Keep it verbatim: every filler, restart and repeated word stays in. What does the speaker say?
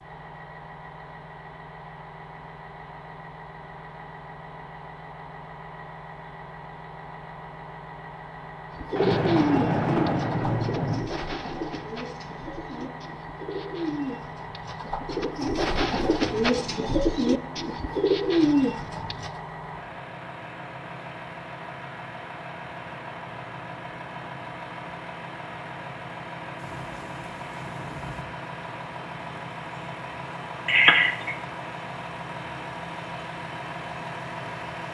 (no speech)